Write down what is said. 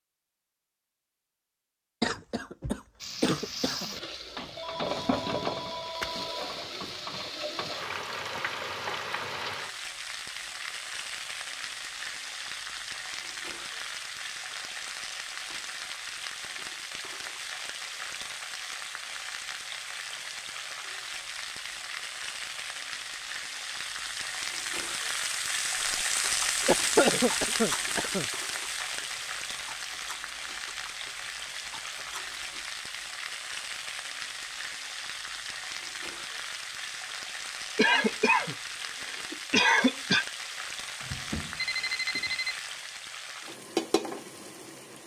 (no speech)